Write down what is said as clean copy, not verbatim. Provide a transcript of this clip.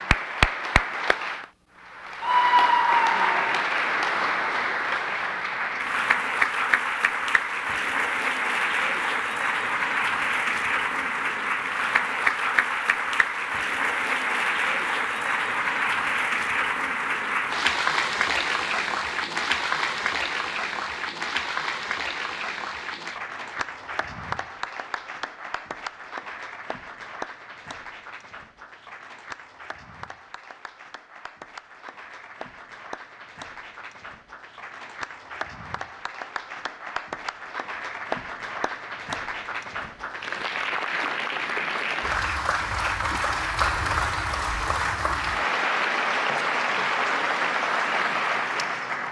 (no speech)